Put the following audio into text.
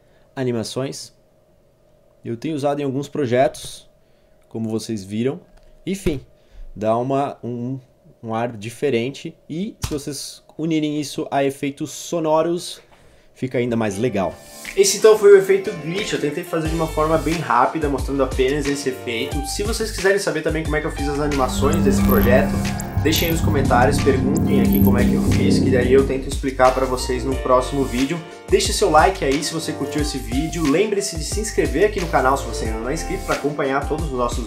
animações. Eu tenho usado em alguns projetos, como vocês viram. Enfim, dá um ar diferente. E se vocês unirem isso a efeitos sonoros, fica ainda mais legal. Esse então foi o efeito glitch. Eu tentei fazer de uma forma bem rápida, mostrando apenas esse efeito. Se vocês quiserem saber também como é que eu fiz as animações desse projeto, deixem aí nos comentários, perguntem aqui como é que eu fiz, que daí eu tento explicar para vocês no próximo vídeo. Deixe seu like aí se você curtiu esse vídeo. Lembre-se de se inscrever aqui no canal se você ainda não é inscrito para acompanhar todos os nossos